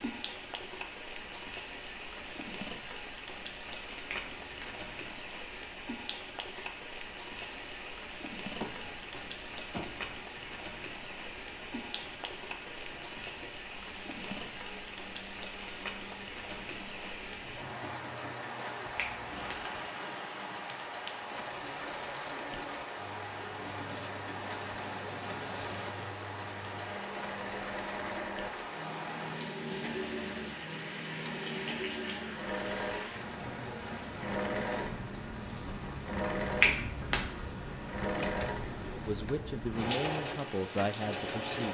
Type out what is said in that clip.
Was which of the remaining couples I had to pursue.